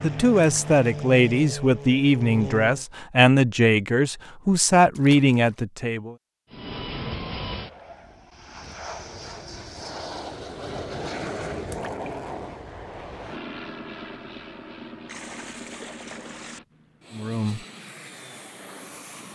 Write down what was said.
The two aesthetic ladies with the evening dress and the Jagers who sat reading at the table. Room.